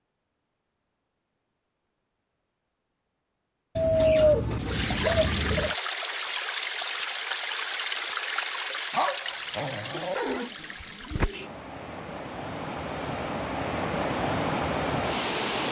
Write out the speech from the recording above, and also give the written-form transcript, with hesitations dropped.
(no speech)